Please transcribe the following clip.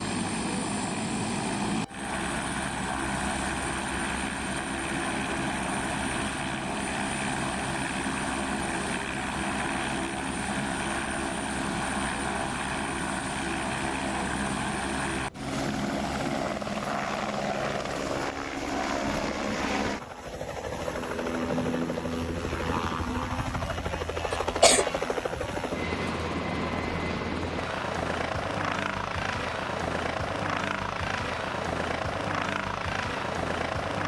(no speech)